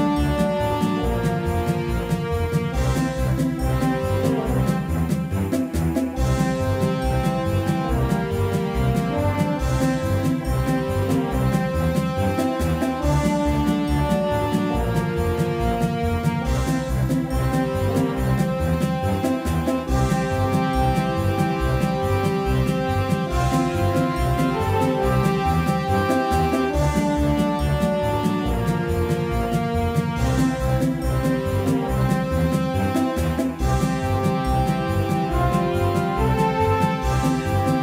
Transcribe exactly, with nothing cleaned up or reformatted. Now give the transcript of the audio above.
(no speech)